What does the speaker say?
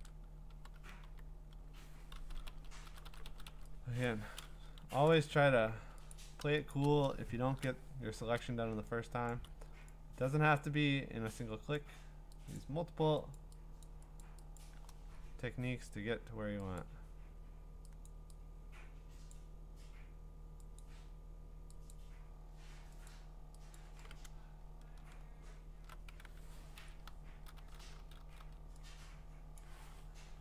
Again, always try to play it cool if you don't get your selection done on the first time. It doesn't have to be in a single click. Use multiple techniques to get to where you want.